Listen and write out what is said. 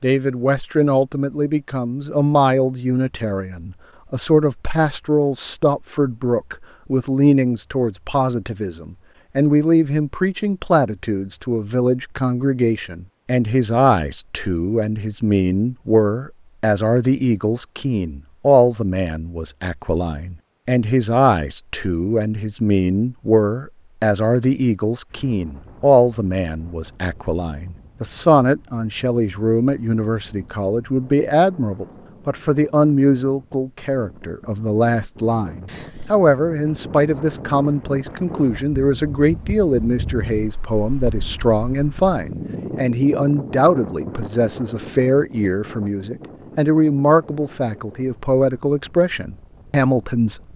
David Westren ultimately becomes a mild Unitarian, a sort of pastoral Stopford Brooke with leanings towards positivism, and we leave him preaching platitudes to a village congregation. And his eyes, too, and his mien were, as are the eagle's, keen. All the man was aquiline. And his eyes, too, and his mien were, as are the eagle's, keen. All the man was aquiline. The sonnet on Shelley's room at University College would be admirable, but for the unmusical character of the last line. However, in spite of this commonplace conclusion, there is a great deal in Mr. Hay's poem that is strong and fine, and he undoubtedly possesses a fair ear for music and a remarkable faculty of poetical expression. Hamilton's